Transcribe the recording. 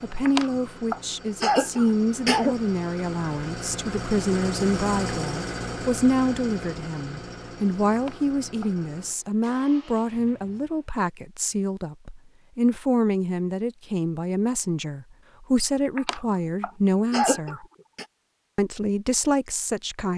A penny loaf which, as it seems, the ordinary allowance to the prisoners in Bridewell, was now delivered him, and while he was eating this, a man brought him a little packet sealed up, informing him that it came by a messenger, who said it required no answer. Bentley dislikes such kind